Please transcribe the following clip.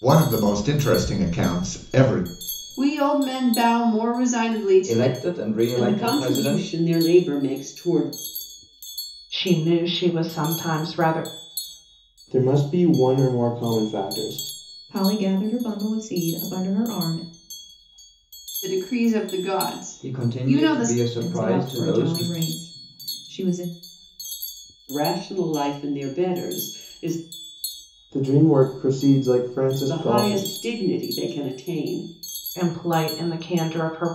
One of the most interesting accounts ever. We old men bow more resignedly to elected and re-elected the contribution their labor makes toward. She knew she was sometimes rather. There must be one or more common factors. Polly gathered her bundle of seed up under her arm. The decrees of the gods. He continued to be a surprise to those who... She was in. Rational life in their betters is... The dream work proceeds like Francis the highest dignity they can attain. And polite in the candor of her